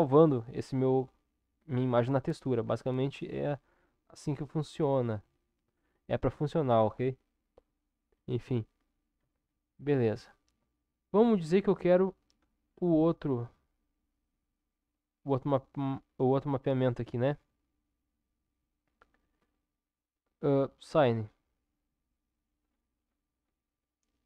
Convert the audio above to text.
salvando minha imagem na textura. Basicamente é assim que funciona. É para funcionar, ok? Enfim. Beleza. Vamos dizer que eu quero o outro mapeamento aqui, né? Sign.